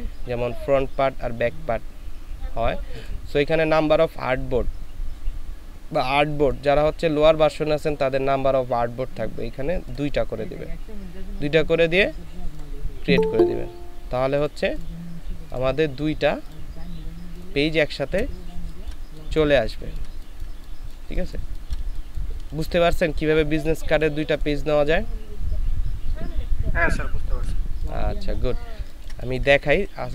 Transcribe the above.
যেমন front part আর back part হয়। So এখানে নাম্বার অফ আর্টবোর্ড বা আর্টবোর্ড যারা হচ্ছে লোয়ার ভার্সন আছেন তাদের নাম্বার অফ আর্টবোর্ড থাকবে এখানে 2টা করে দিবেন, 2টা করে দিয়ে ক্রিয়েট করে দিবেন। তাহলে হচ্ছে আমাদের 2টা পেজ একসাথে চলে আসবে। ঠিক আছে, বুঝতে পারছেন কিভাবে বিজনেস কার্ডের 2টা পেজ নেওয়া যায়? হ্যাঁ স্যার বুঝতে পারছি। আচ্ছা গুড, আমি দেখাই।